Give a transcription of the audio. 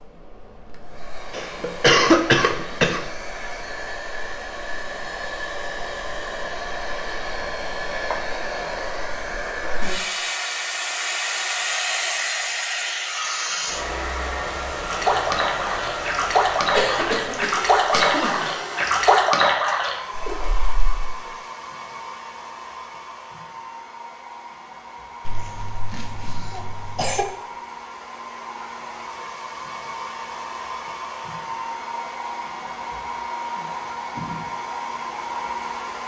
(no speech)